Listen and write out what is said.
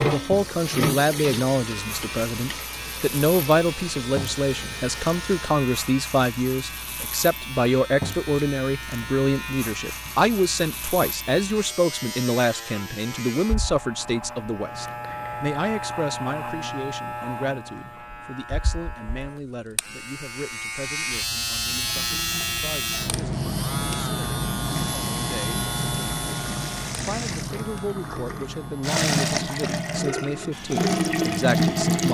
The whole country gladly acknowledges, Mr. President, that no vital piece of legislation has come through Congress these 5 years except by your extraordinary and brilliant leadership. I was sent twice as your spokesman in the last campaign to the women's suffrage states of the West. May I express my appreciation and gratitude for the excellent and manly letter that you have written to President Wilson on women's suffrage. Filed the favorable report which had been lying with the committee since May 15th, exactly 6 months.